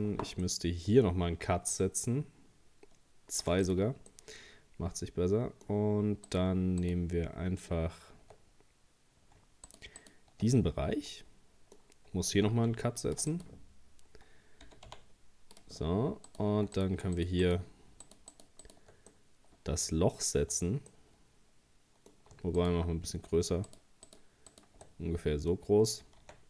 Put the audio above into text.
Ich müsste hier nochmal einen Cut setzen. 2 sogar. Macht sich besser. Und dann nehmen wir einfach diesen Bereich. Muss hier nochmal einen Cut setzen. So, und dann können wir hier das Loch setzen. Wobei machen wir ein bisschen größer. Ungefähr so groß.